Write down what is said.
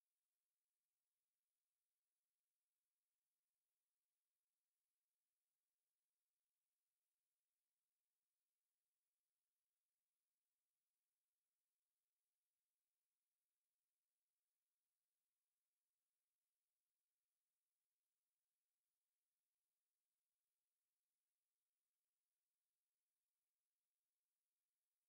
(no speech)